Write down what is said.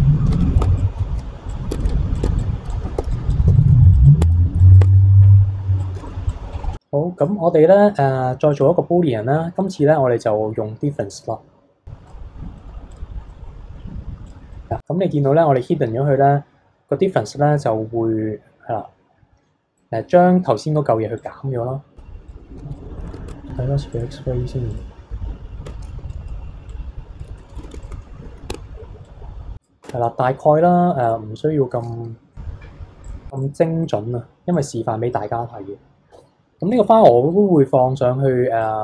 好，咁我哋咧再做一個 Boolean 啦。今次咧我哋就用 difference 咯。咁你見到咧，我哋 hidden 咗佢咧，個 difference 咧就會係啦，將頭先嗰嚿嘢去減咗咯。睇多次個 X-ray 先。係啦，大概啦，唔需要咁精準啊，因為示範俾大家睇嘅。咁呢個 file 我都會放上去